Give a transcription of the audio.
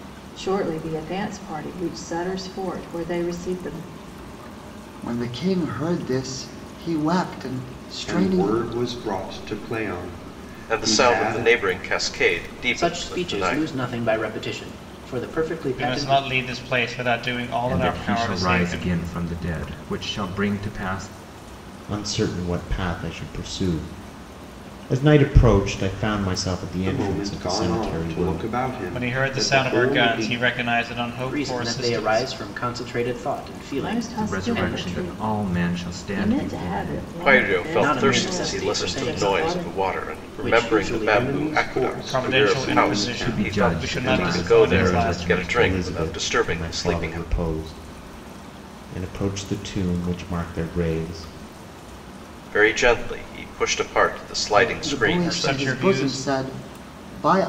Shortly the advance party reached Sutter's Fort, where they received them. When the king heard this, he wept, and straining... And word was brought to Cleon. And the sound of the neighboring cascade deepened. Such speeches lose nothing by repetition, for the perfectly patented... We must not leave this place without doing all in our power to save him. And that he shall rise again from the dead, which shall bring to pass... Uncertain what path I should pursue. As night approached, I found myself at the entrance of the cemetery room. When he heard the sound of our guns, he recognized an unhoped for assistance. They arise from concentrated thought and feeling. The resurrection that all men shall stand before. Kwairyō felt thirsty as he listened to the noise of the water, and remembering the bamboo aqueduct from Guru's house, he thought we should not even go there and get a drink without disturbing the sleeping reposed, and approached the tomb which marked their graves. Very gently, he pushed apart the sliding screens. His bosom said, "By